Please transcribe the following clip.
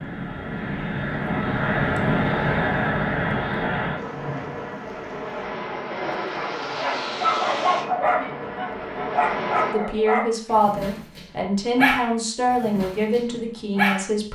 The peer his father, and 10 pounds sterling were given to the king as his